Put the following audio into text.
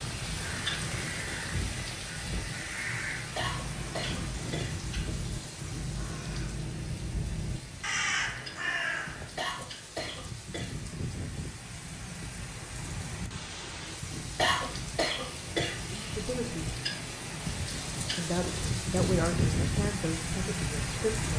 That we are just a campus,